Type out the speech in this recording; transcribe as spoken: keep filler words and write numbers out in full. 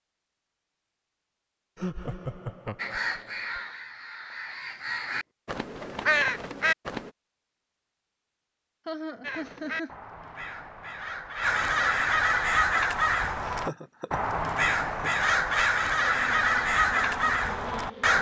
(no speech)